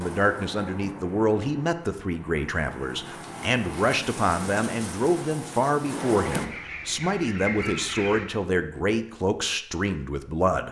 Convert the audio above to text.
In the darkness underneath the world, he met the three gray travelers, and rushed upon them and drove them far before him, smiting them with his sword till their gray cloaks streamed with blood.